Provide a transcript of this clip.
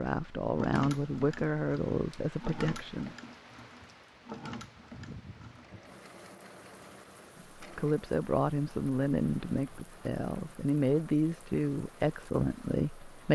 raft all round with wicker hurdles as a protection. Calypso brought him some linen to make the sails, and he made these too excellently.